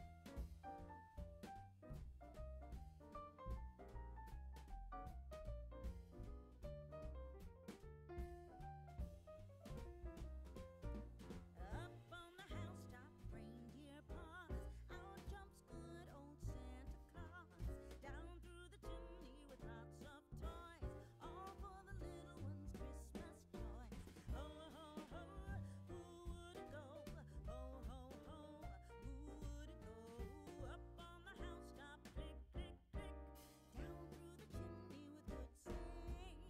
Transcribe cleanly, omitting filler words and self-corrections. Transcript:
(no speech)